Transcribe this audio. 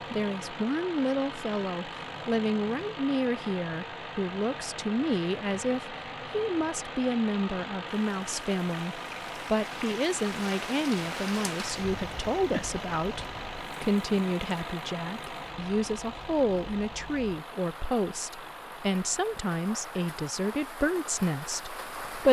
There is one little fellow living right near here who looks to me as if he must be a member of the mouse family, but he isn't like any of the mice you have told us about," continued Happy Jack. "He uses a hole in a tree or post, and sometimes a deserted bird's nest. But